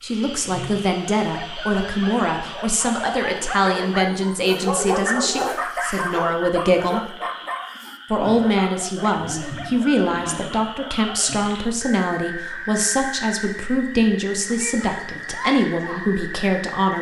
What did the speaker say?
She looks like the Vendetta, or the Camorra, or some other Italian vengeance agency, doesn't she? Said Nora with a giggle. For old man as he was, he realized that Dr. Kemp's strong personality was such as would prove dangerously seductive to any woman whom he cared to honor